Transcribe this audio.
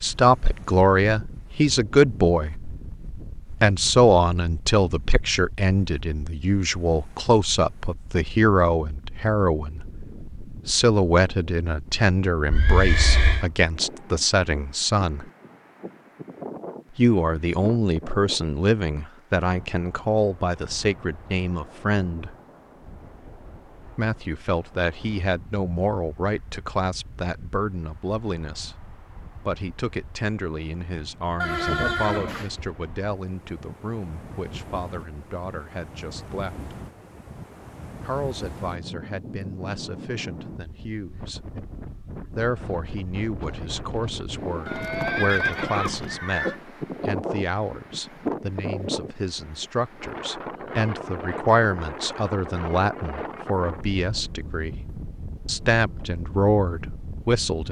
Stop it, Gloria. He's a good boy. And so on until the picture ended in the usual close-up of the hero and heroine, silhouetted in a tender embrace against the setting sun. You are the only person living that I can call by the sacred name of friend. Matthew felt that he had no moral right to clasp that burden of loveliness, but he took it tenderly in his arms and followed Mr. Waddell into the room which father and daughter had just left. Carl's adviser had been less efficient than Hugh's. Therefore he knew what his courses were, where the classes met, and the hours, the names of his instructors, and the requirements other than Latin for a B.S. degree. Stamped and roared, whistled